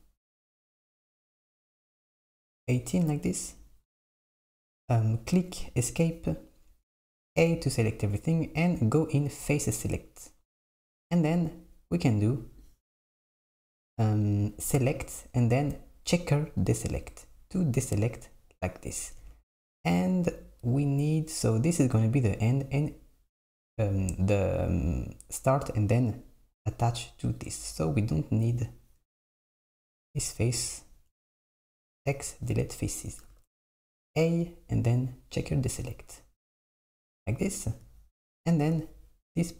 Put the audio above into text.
18 like this. Click Escape, A to select everything, and go in Face Select. And then we can do select and then checker deselect to deselect like this. And we need, so this is going to be the end and the start, and then attach to this. So we don't need this face. X, delete faces. A, and then checker deselect like this. And then this